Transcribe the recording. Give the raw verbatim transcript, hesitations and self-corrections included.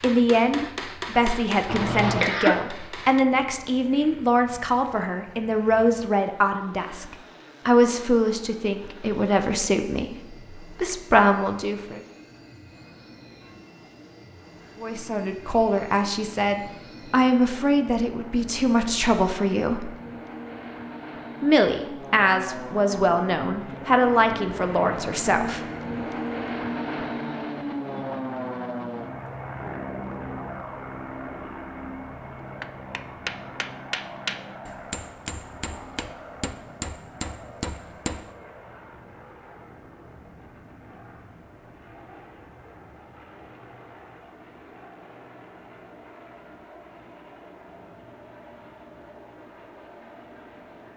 In the end, Bessie had consented to go, and the next evening Lawrence called for her in the rose-red autumn dusk. I was foolish to think it would ever suit me. Miss Brown will do for it. Her voice sounded colder as she said, I am afraid that it would be too much trouble for you. Milly, as was well known, had a liking for Lawrence herself.